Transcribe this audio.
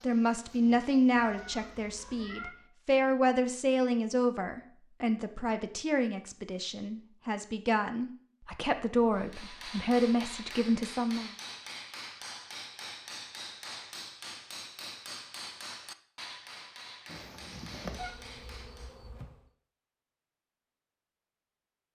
There must be nothing now to check their speed. Fair weather sailing is over, and the privateering expedition has begun. I kept the door open and heard a message given to some man.